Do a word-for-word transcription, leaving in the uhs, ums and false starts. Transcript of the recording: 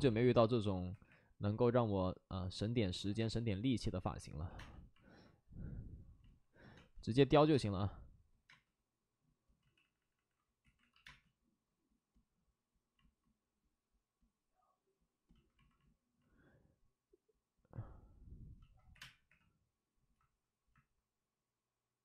就没遇到这种能够让我呃省点时间、省点力气的发型了，直接雕就行了啊。